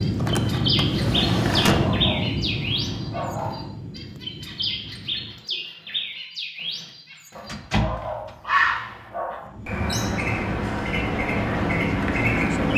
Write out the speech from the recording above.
(no speech)